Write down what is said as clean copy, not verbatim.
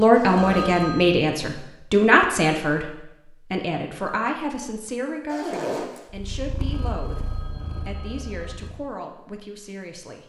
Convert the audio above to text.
Lord Elmwood again made answer, "Do not, Sandford," and added, "For I have a sincere regard for you, and should be loath at these years to quarrel with you seriously.